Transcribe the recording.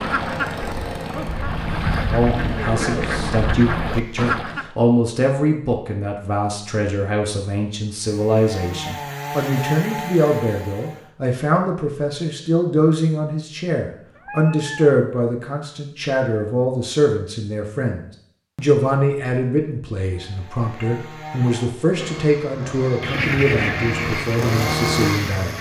Oh, hasn't that you picture almost every book in that vast treasure house of ancient civilization? On returning to the albergo, I found the professor still dozing on his chair, undisturbed by the constant chatter of all the servants and their friends. Giovanni added written plays in the prompter and was the first to take on tour a company of actors performing in Sicilian ballet.